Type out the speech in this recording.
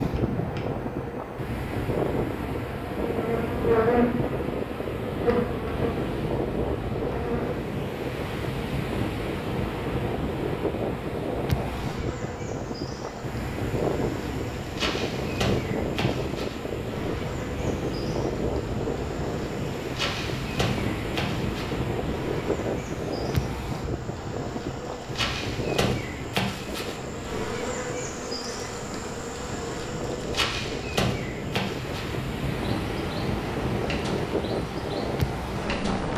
(no speech)